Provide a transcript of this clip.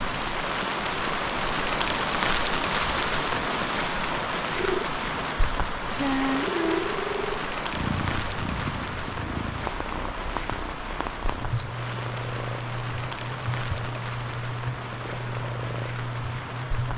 (no speech)